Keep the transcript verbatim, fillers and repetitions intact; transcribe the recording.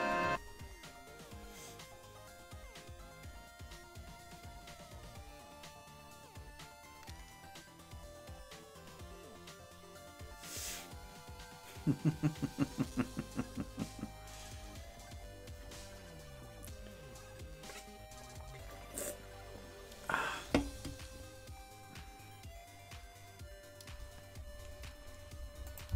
(no speech)